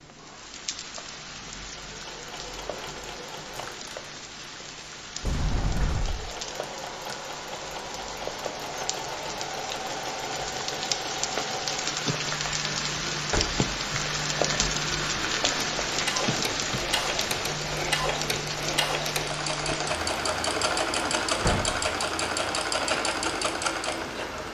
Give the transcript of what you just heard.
(no speech)